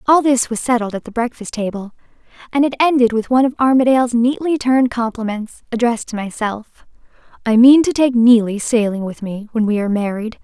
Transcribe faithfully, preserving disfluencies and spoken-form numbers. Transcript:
All this was settled at the breakfast table, and it ended with one of Armadale's neatly turned compliments addressed to myself. "I mean to take Neely sailing with me when we are married.